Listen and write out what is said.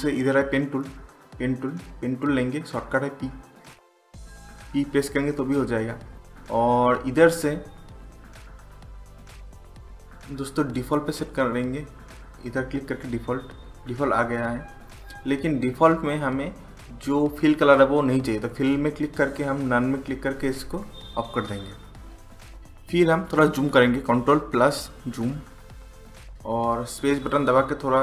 इधर है pen tool लेंगे, शॉर्टकट है पी प्रेस करेंगे तो भी हो जाएगा। और इधर से दोस्तों डिफ़ॉल्ट पे सेट कर लेंगे, इधर क्लिक करके डिफ़ॉल्ट आ गया है। लेकिन डिफ़ॉल्ट में हमें जो फिल कलर है वो नहीं चाहिए, तो फिल में क्लिक करके हम नन में क्लिक करके इसको ऑफ कर देंगे। फिर हम थोड़ा जूम करेंगे, कंट्रोल प्लस जूम और स्पेस बटन दबा के थोड़ा